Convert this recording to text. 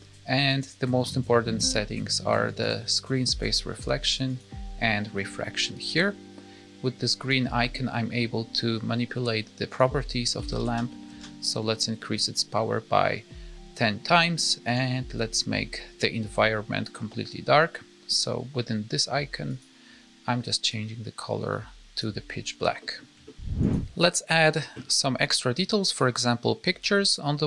And the most important settings are the screen space reflection and refraction. Here, with this green icon, I'm able to manipulate the properties of the lamp. So let's increase its power by 10 times and let's make the environment completely dark. So within this icon, I'm just changing the color to the pitch black. Let's add some extra details, for example, pictures on the